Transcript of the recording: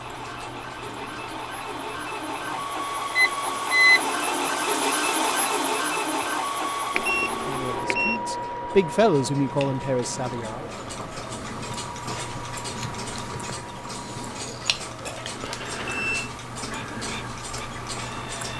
Big fellas whom you call in Paris Savoyard.